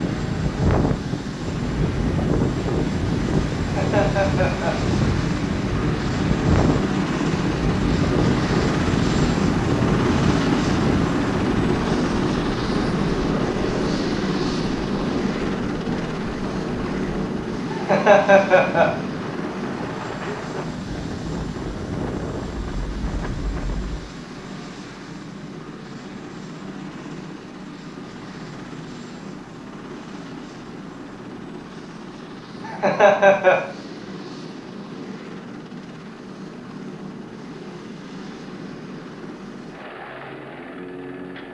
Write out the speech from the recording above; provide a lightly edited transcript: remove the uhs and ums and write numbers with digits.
(no speech)